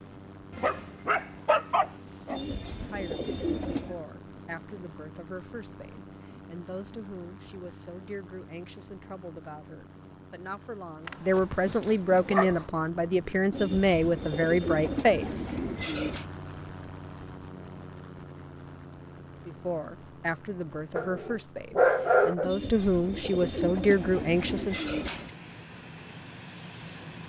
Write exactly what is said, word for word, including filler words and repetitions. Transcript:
She wept entirely as before, after the birth of her first babe, and those to whom she was so dear grew anxious and troubled about her. But not for long. They were presently broken in upon by the appearance of May with a very bright face. Before, after the birth of her first babe, and those to whom she was so dear grew anxious and